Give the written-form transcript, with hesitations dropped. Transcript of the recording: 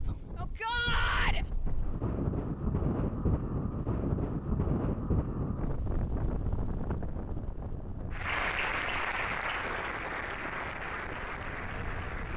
Oh, God!